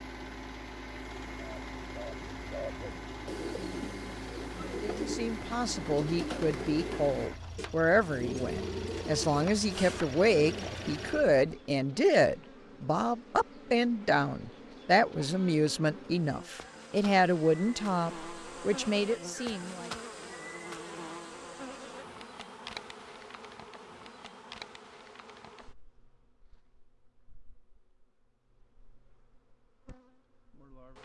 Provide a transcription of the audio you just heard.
It didn't seem possible he could be cold wherever he went. As long as he kept awake, he could, and did, bob up and down. That was amusement enough. It had a wooden top, which made it seem like...